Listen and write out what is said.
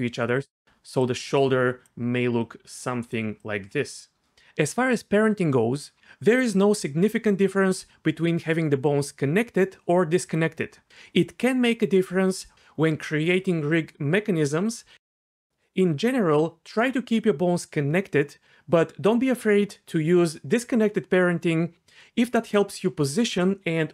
each other, so the shoulder may look something like this. As far as parenting goes, there is no significant difference between having the bones connected or disconnected. It can make a difference when creating rig mechanisms. In general, try to keep your bones connected, but don't be afraid to use disconnected parenting if that helps you position and